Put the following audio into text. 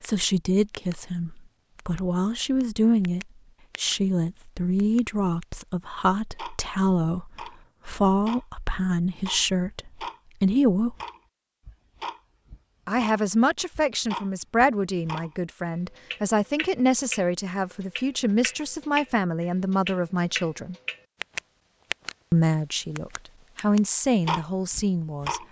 So she did kiss him, but while she was doing it, she let 3 drops of hot tallow fall upon his shirt, and he awoke. "I have as much affection for Miss Bradwardine, my good friend, as I think it necessary to have for the future mistress of my family and the mother of my children." How mad she looked, how insane the whole scene was,